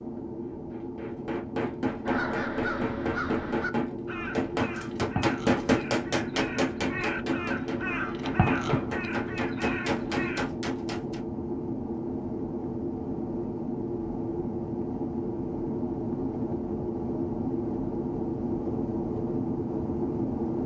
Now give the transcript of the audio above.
(no speech)